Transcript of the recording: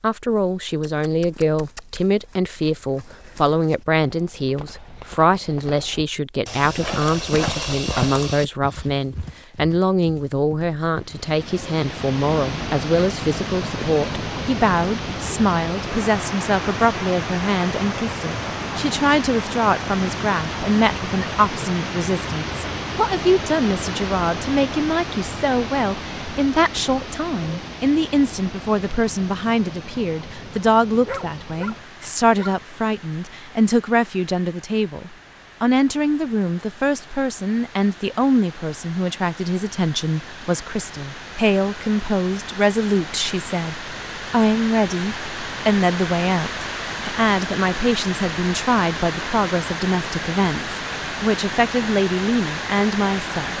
After all, she was only a girl, timid and fearful, following at Brandon's heels, frightened lest she should get out of arm's reach of him among those rough men, and longing with all her heart to take his hand for moral as well as physical support. He bowed, smiled, possessed himself abruptly of her hand, and kissed it. She tried to withdraw it from his grasp, and met with an obstinate resistance. "What have you done, Mr. Gerard, to make him like you so well in that short time?" In the instant before the person behind it appeared, the dog looked that way, started up frightened, and took refuge under the table. On entering the room, the first person, and the only person who attracted his attention, was Cristel. Pale, composed, resolute, she said, "I am ready," and led the way out. To add that my patience had been tried by the progress of domestic events, which affected Lady Lena and myself.